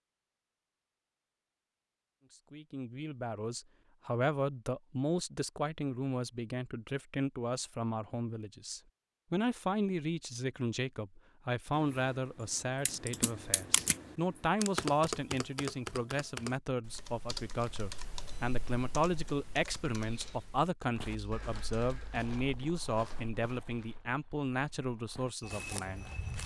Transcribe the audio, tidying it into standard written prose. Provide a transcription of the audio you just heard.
Squeaking wheelbarrows. However, the most disquieting rumors began to drift in to us from our home villages. When I finally reached Zikr Jacob, I found rather a sad state of affairs. No time was lost in introducing progressive methods of agriculture, and the climatological experiments of other countries were observed and made use of in developing the ample natural resources of the land.